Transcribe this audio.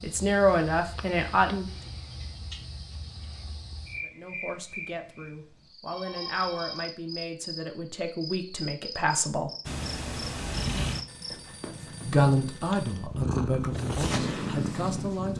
It's narrow enough, and it oughtn't that no horse could get through, while in an hour it might be made so that it would take a week to make it passable. Gallant idol at the back of the box had cast a light